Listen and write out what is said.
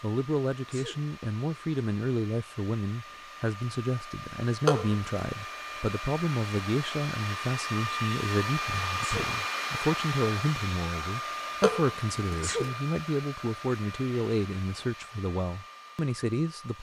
A liberal education and more freedom in early life for women has been suggested and is now being tried. But the problem of the geisha and her fascination is a deeper one. The fortune teller hinted, moreover, that for consideration he might be able to afford material aid in the search for the well. In many cities, the